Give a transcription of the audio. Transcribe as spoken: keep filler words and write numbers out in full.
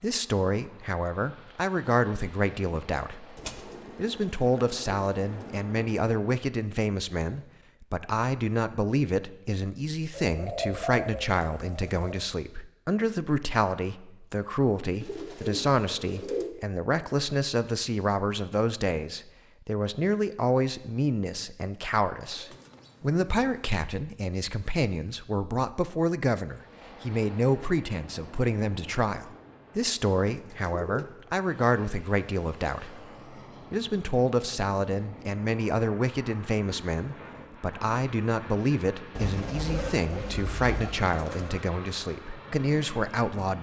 This story, however, I regard with a great deal of doubt. It has been told of Saladin and many other wicked and famous men, but I do not believe it is an easy thing to frighten a child into going to sleep. Under the brutality, the cruelty, the dishonesty, and the recklessness of the sea robbers of those days, there was nearly always meanness and cowardice. When the pirate captain and his companions were brought before the governor, he made no pretense of putting them to trial. This story, however, I regard with a great deal of doubt. It has been told of Saladin and many other wicked and famous men, but I do not believe it is an easy thing to frighten a child into going to sleep. Buccaneers were outlawed